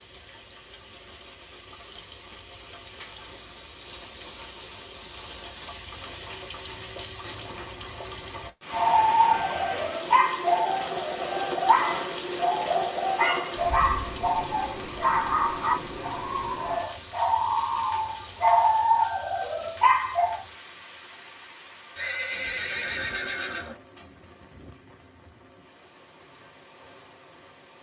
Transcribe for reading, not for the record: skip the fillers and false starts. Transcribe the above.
(no speech)